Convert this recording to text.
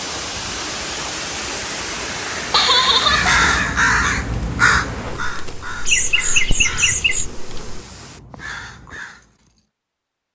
(no speech)